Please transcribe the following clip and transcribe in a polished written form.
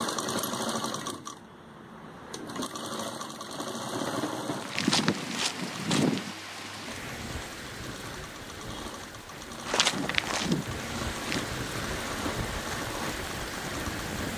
(no speech)